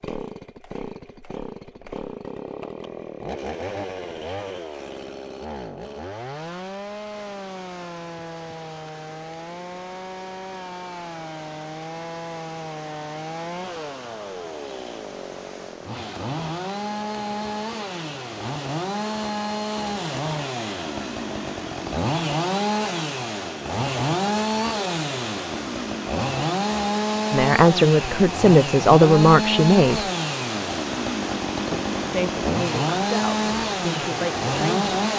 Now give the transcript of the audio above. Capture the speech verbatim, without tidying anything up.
There, answering with curt sentences all the remarks she made. Thanks for moving myself. Seems you'd like to change.